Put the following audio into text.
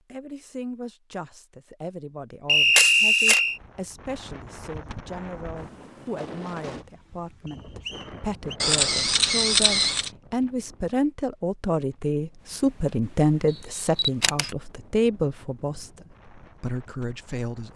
Everything was justice, everybody always has it, especially so the general, who admired the apartment, patted Berger's shoulder, and with parental authority superintended the setting out of the table for Boston. But her courage failed as